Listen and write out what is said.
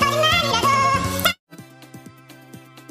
(no speech)